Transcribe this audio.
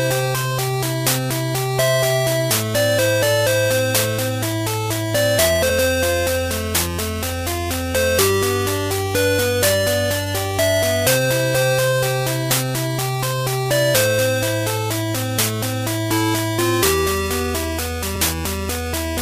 (no speech)